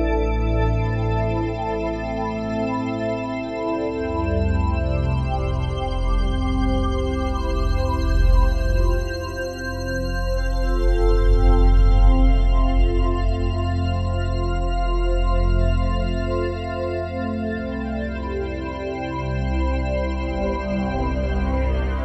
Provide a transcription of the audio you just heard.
(no speech)